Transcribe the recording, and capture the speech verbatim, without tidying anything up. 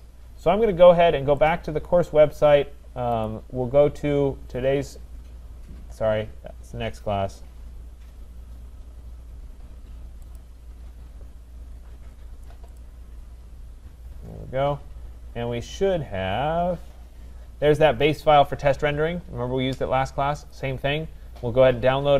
So I'm going to go ahead and go back to the course website. Um, we'll go to today's, sorry, that's the next class. There we go. And we should have, there's that base file for test rendering. Remember we used it last class? Same thing. We'll go ahead and download